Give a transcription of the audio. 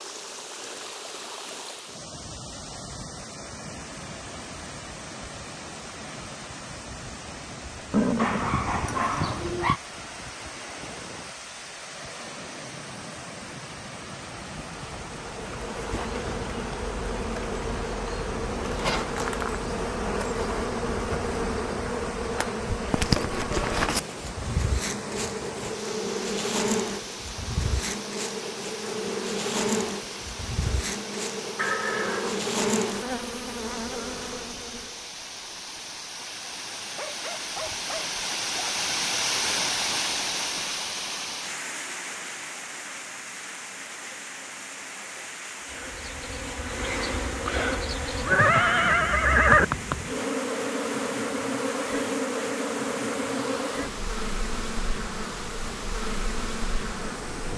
(no speech)